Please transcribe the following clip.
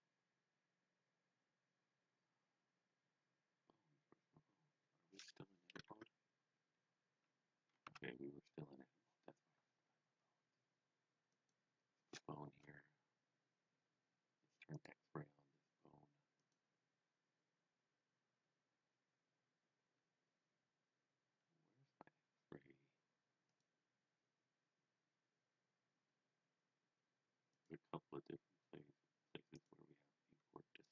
we still in edit mode? Okay, we were still in edit mode. That's what I forgot about. This bone here. Let's turn X-ray on this bone. Where's my X-ray? There's a couple of different places where we have import distance.